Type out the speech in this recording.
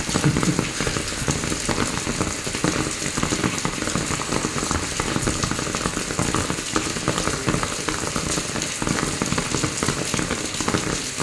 (no speech)